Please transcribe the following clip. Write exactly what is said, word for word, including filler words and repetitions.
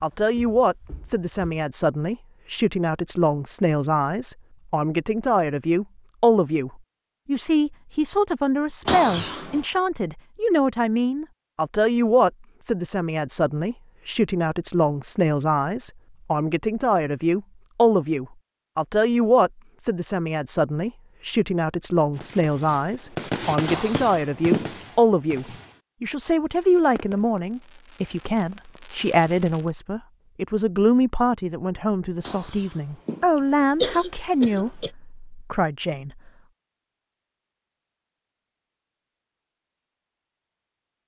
"I'll tell you what," said the Psammead suddenly, shooting out its long snail's eyes. "I'm getting tired of you. All of you." "You see, he's sort of under a spell. Enchanted. You know what I mean." "I'll tell you what," said the Psammead suddenly, shooting out its long snail's eyes. "I'm getting tired of you. All of you." "I'll tell you what," said the Psammead suddenly, shooting out its long snail's eyes. "I'm getting tired of you. All of you." "You shall say whatever you like in the morning, if you can," she added in a whisper. It was a gloomy party that went home through the soft evening. "Oh, Lamb, how can you?" cried Jane.